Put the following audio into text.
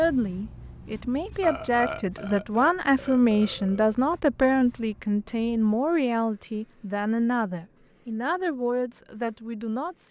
Thirdly, it may be objected that one affirmation does not apparently contain more reality than another; in other words, that we do not